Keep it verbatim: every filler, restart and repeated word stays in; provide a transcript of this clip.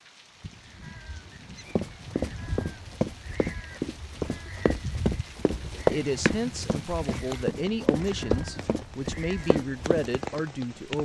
It is hence improbable that any omissions which may be regretted are due to